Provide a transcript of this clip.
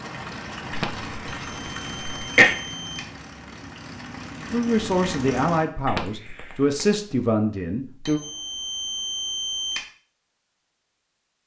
Through the resource of the Allied powers to assist Duvan Dinh to